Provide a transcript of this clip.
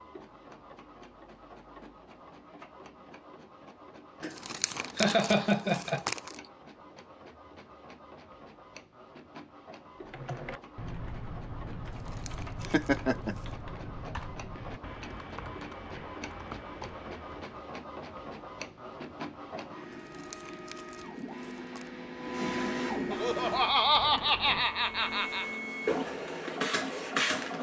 (no speech)